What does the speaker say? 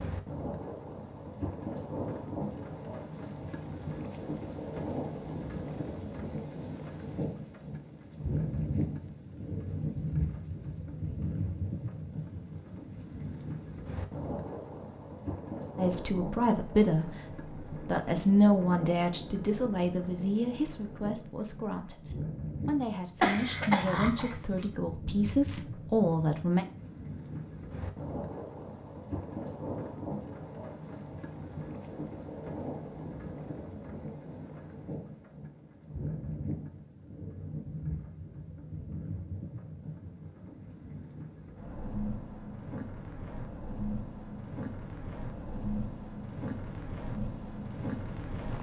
If to a private bidder, but as no one dared to disobey the Vizier, his request was granted. When they had finished, Noureddin took 30 gold pieces, all that remained.